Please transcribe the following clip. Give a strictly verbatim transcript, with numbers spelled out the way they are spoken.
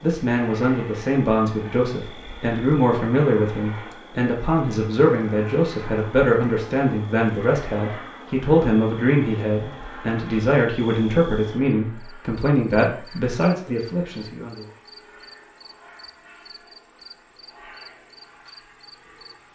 This man was under the same bonds with Joseph, and grew more familiar with him; and upon his observing that Joseph had a better understanding than the rest had, he told him of a dream he had, and desired he would interpret its meaning, complaining that, besides the afflictions he underwent,